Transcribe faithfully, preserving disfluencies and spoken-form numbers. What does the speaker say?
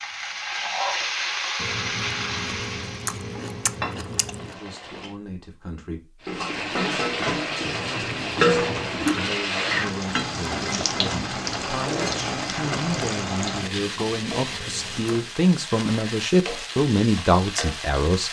To our native country. We're going off to steal things from another ship. So many doubts and errors.